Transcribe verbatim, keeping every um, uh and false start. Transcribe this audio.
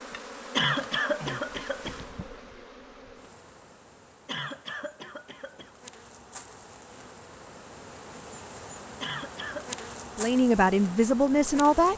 Complaining about invisibleness and all that?